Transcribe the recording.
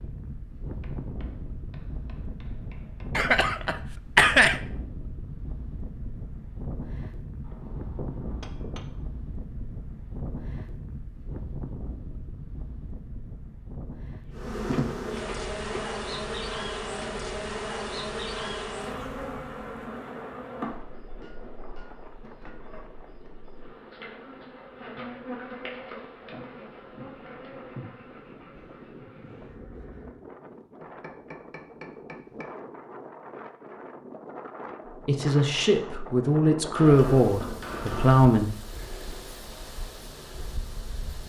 It is a ship with all its crew aboard, the ploughmen.